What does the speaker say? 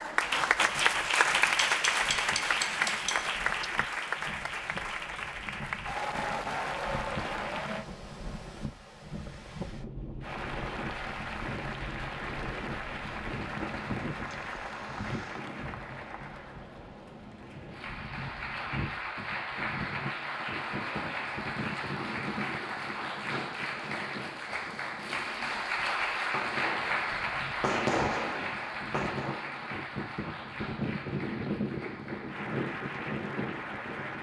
(no speech)